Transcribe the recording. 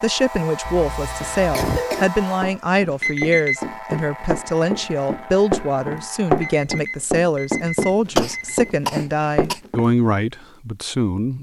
The ship in which Wolfe was to sail had been lying idle for years, and her pestilential bilge water soon began to make the sailors and soldiers sicken and die. Going right, but soon,